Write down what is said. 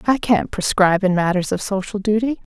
I can't prescribe in matters of social duty.